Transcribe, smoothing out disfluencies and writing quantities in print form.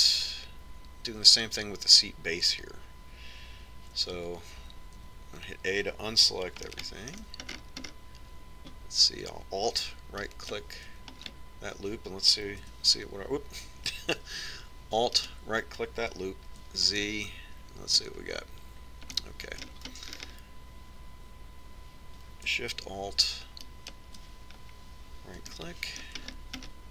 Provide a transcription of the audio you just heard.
doing the same thing with the seat base here. So I'm going to hit A to unselect everything. Let's see, I'll Alt right click that loop and let's see what I, whoop. Alt right click that loop, Z, let's see what we got. Okay. Shift Alt right click,